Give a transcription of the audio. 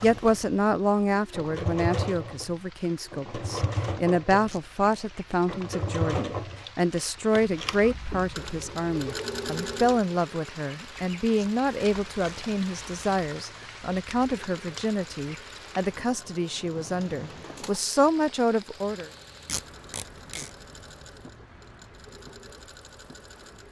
Yet was it not long afterward when Antiochus overcame Scopas in a battle fought at the fountains of Jordan, and destroyed a great part of his army. And he fell in love with her, and being not able to obtain his desires on account of her virginity and the custody she was under, was so much out of order